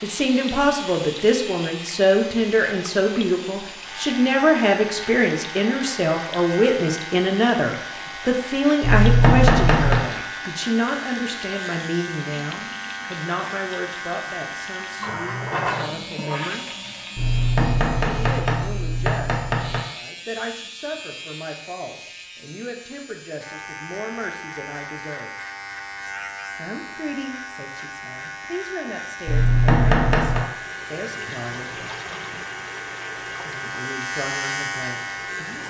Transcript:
It seemed impossible that this woman, so tender and so beautiful, should never have experienced in herself or witnessed in another the feeling I had questioned her about. Did she not understand my meaning now? Had not my words brought back some sweet and sorrowful memory? "It is only just," I cried, "that I should suffer for my faults, and you have tempered justice with more mercy than I deserve." "Come, Prudy," said she, smiling, "please run upstairs and have breakfast. There's darling." His arms wrung on her back. "Please